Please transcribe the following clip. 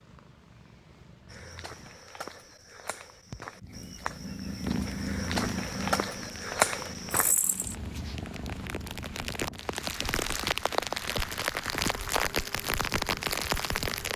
(no speech)